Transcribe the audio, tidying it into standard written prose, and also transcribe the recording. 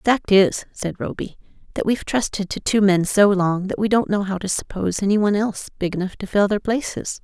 "Fact is," said Roby, "that we've trusted to 2 men so long that we don't know how to suppose anyone else big enough to fill their places."